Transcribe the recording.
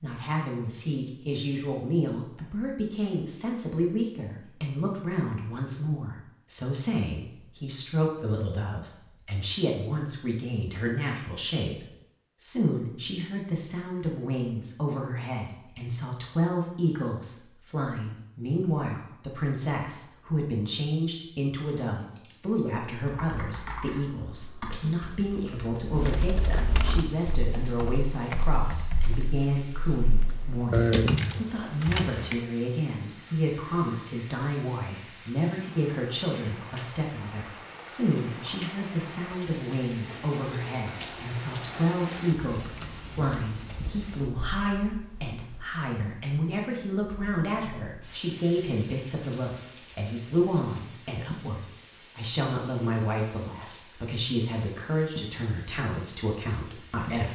Not having received his usual meal, the bird became sensibly weaker and looked round once more. So saying, he stroked the little dove, and she at once regained her natural shape. Soon she heard the sound of wings over her head and saw 12 eagles flying. Meanwhile, the princess, who had been changed into a dove, flew after her brothers, the eagles. Not being able to overtake them, she rested under a wayside cross and began cooing mournfully. He thought never to marry again, for he had promised his dying wife never to give her children a stepmother. Soon she heard the sound of wings over her head and saw 12 eagles flying. He flew higher and higher, and whenever he looked round at her, she gave him bits of the loaf, and he flew on and upwards. I shall not love my wife the less, because she has had the courage to turn her talents to account.